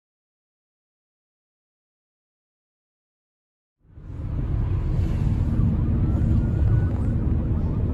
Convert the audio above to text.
(no speech)